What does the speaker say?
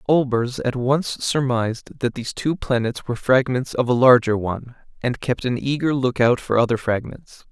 Olbers at once surmised that these two planets were fragments of a larger one, and kept an eager lookout for other fragments.